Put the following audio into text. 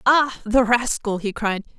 "Ah, the rascal!" he cried.